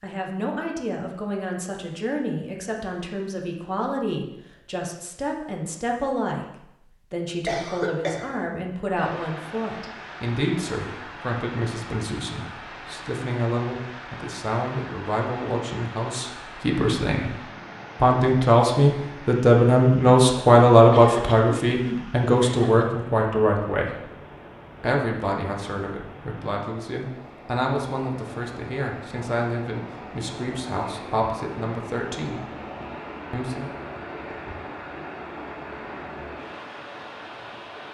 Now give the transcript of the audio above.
I have no idea of going on such a journey except on terms of equality, just step and step alike. Then she took hold of his arm and put out one foot. Indeed, sir, grunted Mrs. Bensusan, stiffening a little at the sound of the rival lodging housekeeper's name. Ponting tells me that Debenham knows quite a lot about photography and goes to work in quite the right way. Everybody has heard of it, replied Lucia, and I was one of the first to hear, since I live in Miss Greaves' house opposite number 13. Lucia?